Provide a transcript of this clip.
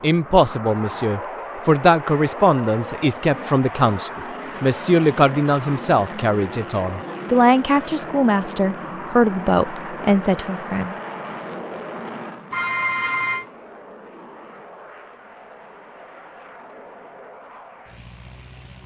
Impossible, monsieur, for that correspondence is kept from the council. Monsieur le Cardinal himself carried it on. The Lancaster schoolmaster heard of the boat and said to a friend,